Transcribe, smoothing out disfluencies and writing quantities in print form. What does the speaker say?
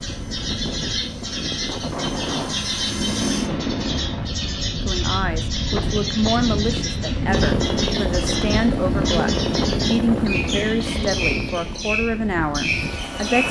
Eyes, which looked more malicious than ever, took a stand over Gluck, feeding him very steadily for a quarter of an hour. I bet